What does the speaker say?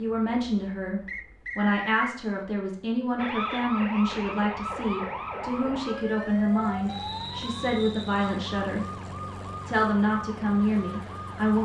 You were mentioned to her when I asked her if there was anyone of her family whom she would like to see, to whom she could open her mind. She said with a violent shudder, "Tell them not to come near me. I won't